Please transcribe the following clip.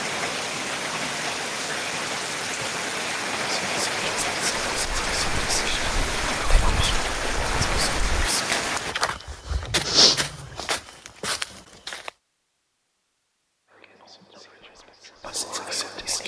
(no speech)